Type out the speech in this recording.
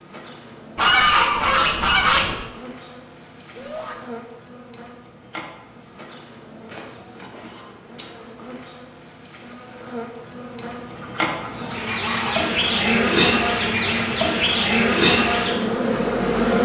(no speech)